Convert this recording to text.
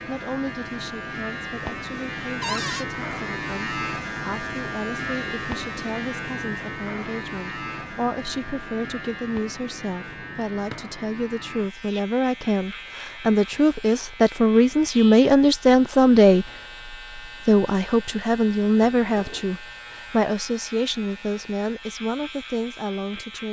Not only did he shake hands, but actually came out to the taxi with them, asking earnestly if he should tell his cousins of our engagement, or if she preferred to give the news herself. "I'd like to tell you the truth whenever I can, and the truth is that for reasons you may understand some day though I hope to heaven you'll never have to my association with those men is one of the things I long to trade.